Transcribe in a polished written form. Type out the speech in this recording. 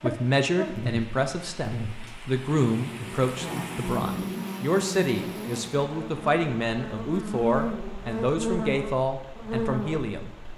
With measured and impressive step, the groom approached the bride. Your city is filled with the fighting men of Uthor and those from Gathol and from Helium.